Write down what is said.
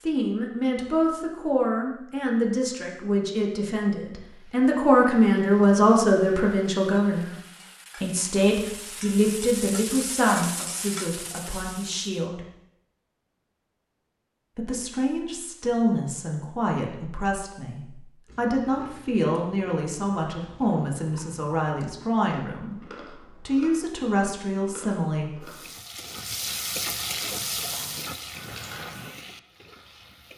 Theme meant both the corps and the district which it defended, and the corps commander was also the provincial governor. Instead, he lifted the little son of Sigurd upon his shield. But the strange stillness and quiet impressed me. I did not feel nearly so much at home as in Mrs. O'Reilly's drawing room. To use a terrestrial simile,